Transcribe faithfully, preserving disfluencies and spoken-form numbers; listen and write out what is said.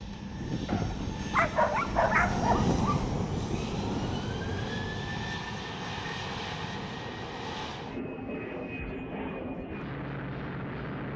(no speech)